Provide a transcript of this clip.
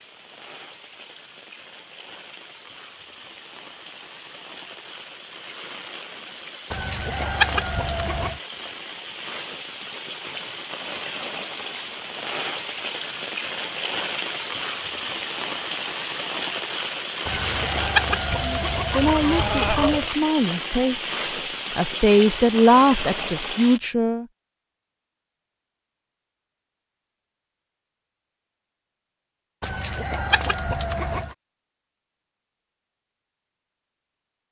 Then I looked upon her smiling face, a face that laughed at the future,